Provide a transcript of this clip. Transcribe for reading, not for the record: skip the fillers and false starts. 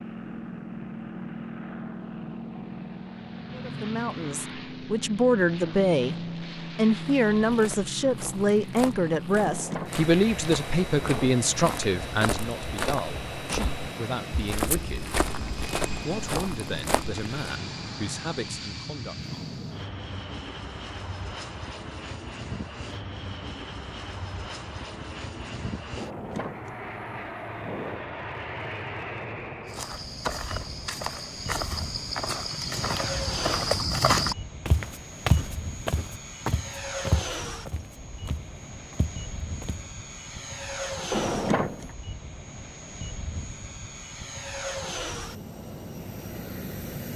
Of the mountains, which bordered the bay, and here numbers of ships lay anchored at rest. He believed that a paper could be instructive and not be dull, cheap without being wicked. What wonder then that a man whose habits and conduct